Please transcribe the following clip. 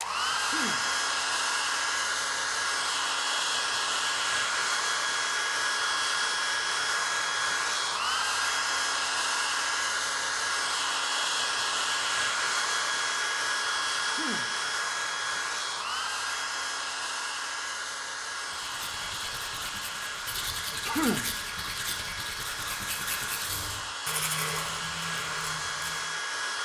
(no speech)